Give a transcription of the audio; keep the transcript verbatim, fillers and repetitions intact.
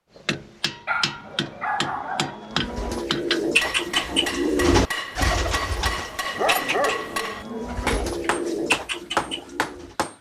(no speech)